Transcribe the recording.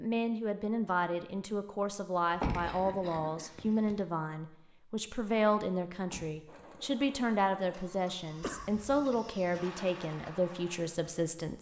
men who had been invited into a course of life by all the laws, human and divine, which prevailed in their country, should be turned out of their possessions, and so little care be taken of their future subsistence.